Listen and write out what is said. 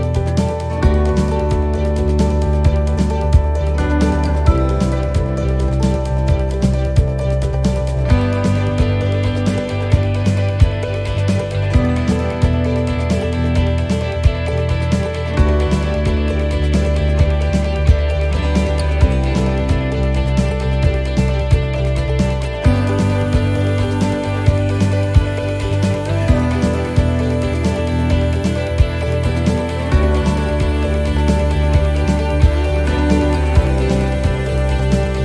(no speech)